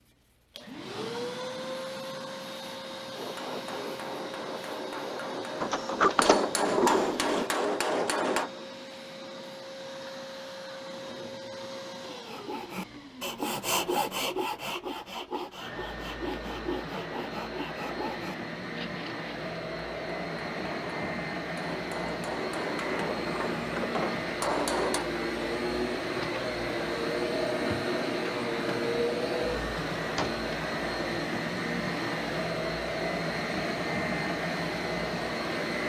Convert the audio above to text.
(no speech)